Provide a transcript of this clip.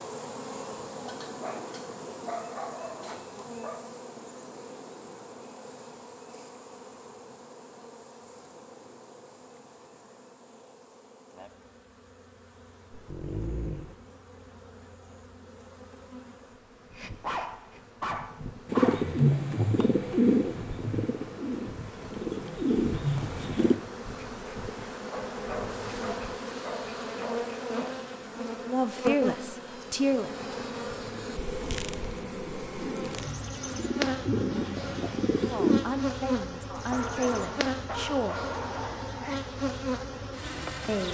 Love fearless, tearless. Unfeigned, unfailing, sure.